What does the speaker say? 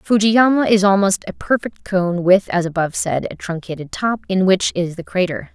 Fujiyama is almost a perfect cone with, as above said, a truncated top, in which is the crater.